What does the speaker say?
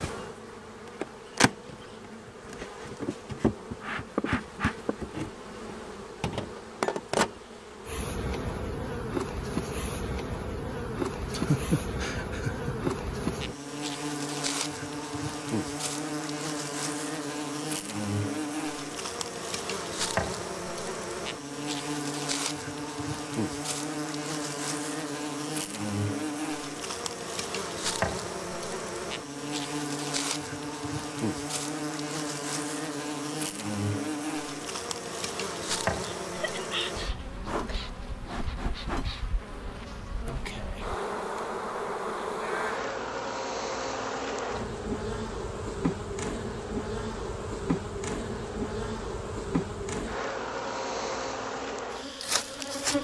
(no speech)